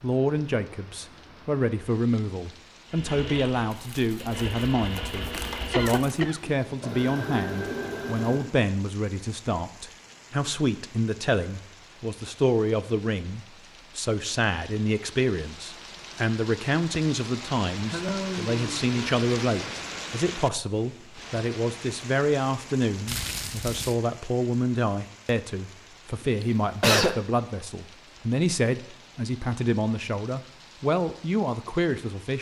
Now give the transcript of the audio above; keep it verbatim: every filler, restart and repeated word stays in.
Lord and Jacobs were ready for removal, and Toby allowed to do as he had a mind to, so long as he was careful to be on hand when old Ben was ready to start. How sweet in the telling was the story of the ring, so sad in the experience, and the recountings of the times Hello. that they had seen each other of late. Is it possible that it was this very afternoon that I saw that poor woman die? There to, for fear he might burst the blood vessel. And then he said, as he patted him on the shoulder, "Well, you are the queerest little fish